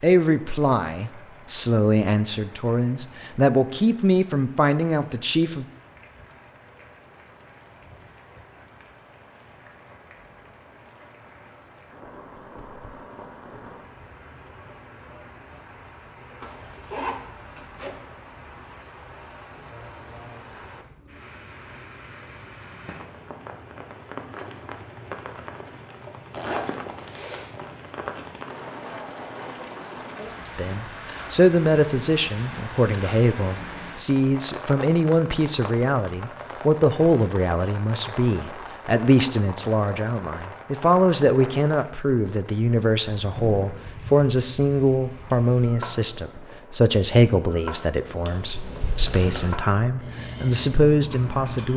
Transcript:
"A reply," slowly answered Torres, "that will keep me from finding out the chief of..." So the metaphysician, according to Hegel, sees from any one piece of reality what the whole of reality must be, at least in its large outline. It follows that we cannot prove that the universe as a whole forms a single harmonious system, such as Hegel believes that it forms, space and time, and the supposed impossibility